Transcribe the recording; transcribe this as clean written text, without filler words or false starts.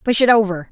Push it over.